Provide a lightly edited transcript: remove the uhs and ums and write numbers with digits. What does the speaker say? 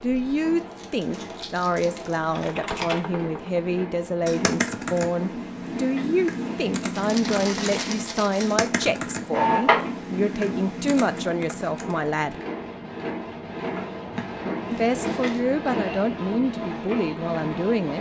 Do you think, Darius glowered upon him with heavy, desolating scorn, "do you think I'm going to let you sign my cheques for me? You're taking too much on yourself, my lad." "Best for you, but I don't mean to be bullied while I'm doing it.